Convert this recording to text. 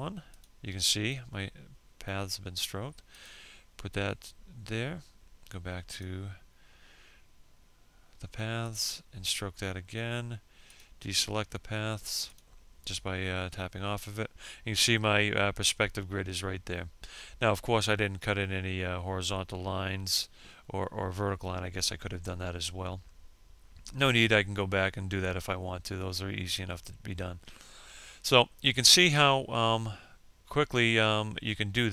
one. You can see my paths have been stroked. Put that there. Go back to the paths and stroke that again. Deselect the paths just by tapping off of it. You can see my perspective grid is right there. Now, of course, I didn't cut in any horizontal lines or vertical line. I guess I could have done that as well. No need, I can go back and do that if I want to. Those are easy enough to be done. So you can see how quickly you can do